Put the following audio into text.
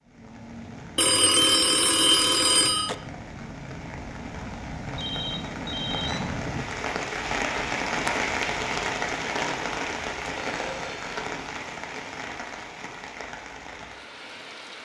(no speech)